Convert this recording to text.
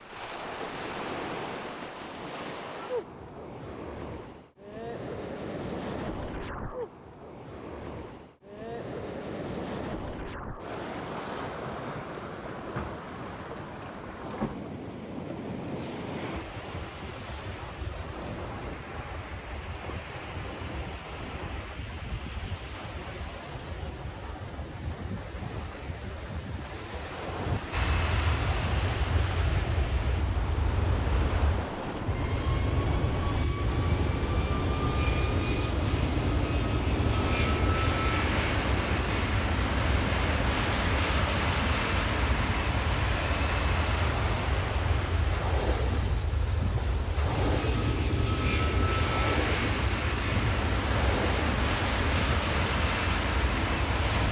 (no speech)